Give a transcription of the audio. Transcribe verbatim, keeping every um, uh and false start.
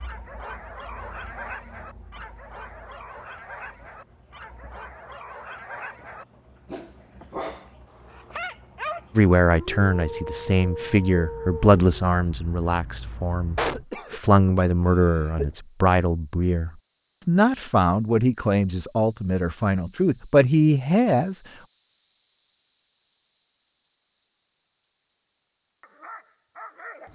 Everywhere I turn, I see the same figure, her bloodless arms and relaxed form, flung by the murderer on its bridal bier. Not found what he claims is ultimate or final truth, but he has